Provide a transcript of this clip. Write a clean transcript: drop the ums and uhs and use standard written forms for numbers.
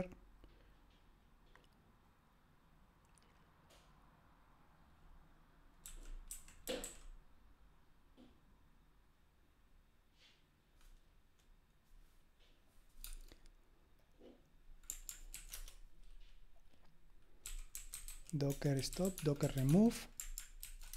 docker stop, docker remove.